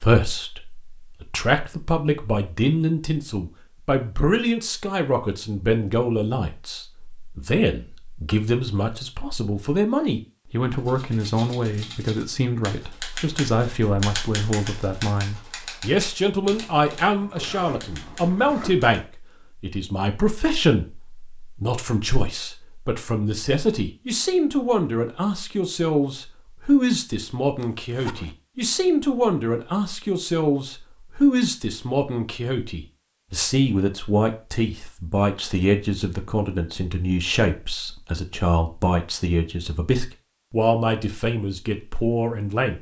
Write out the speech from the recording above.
First, attract the public by din and tinsel, by brilliant skyrockets and Bengola lights. Then, give them as much as possible for their money. He went to work in his own way because it seemed right, just as I feel I must lay hold of that mine. Yes, gentlemen, I am a charlatan, a mountebank. It is my profession. Not from choice, but from necessity. You seem to wonder and ask yourselves, who is this modern Quixote? The sea with its white teeth bites the edges of the continents into new shapes, as a child bites the edges of a biscuit. While my defamers get poor and lank,